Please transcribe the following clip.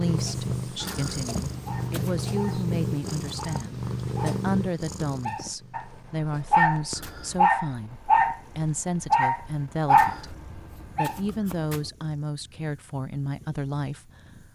least, she continued, it was you who made me understand that under the dullness there are things so fine and sensitive and delicate that even those I most cared for in my other life